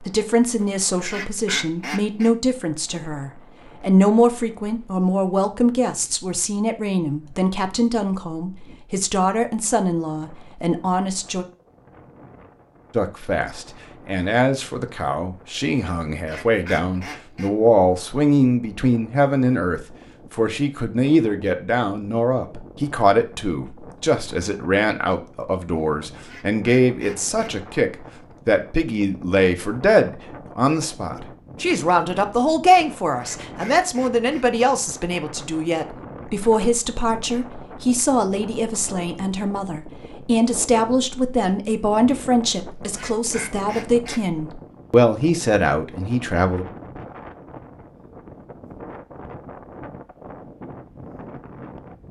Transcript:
The difference in their social position made no difference to her, and no more frequent or more welcome guests were seen at Raynham than Captain Duncombe, his daughter and son-in-law, and honest stuck fast. And as for the cow, she hung halfway down the wall, swinging between heaven and earth, for she could neither get down nor up. He caught it too, just as it ran out of doors, and gave it such a kick that Piggy lay for dead on the spot. She's rounded up the whole gang for us, and that's more than anybody else has been able to do yet. Before his departure, he saw Lady Eversley and her mother, and established with them a bond of friendship as close as that of their kin. Well, he set out, and he traveled.